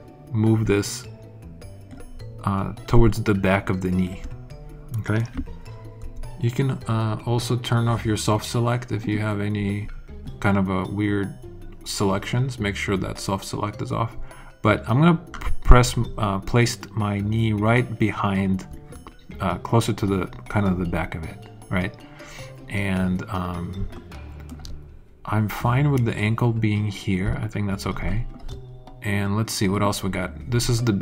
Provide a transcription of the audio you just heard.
move this towards the back of the knee. Okay. You can also turn off your soft select if you have any kind of a weird selections. Make sure that soft select is off. But I'm gonna place my knee right behind, closer to the kind of the back of it, right? And I'm fine with the ankle being here. I think that's okay. And let's see what else we got. This is the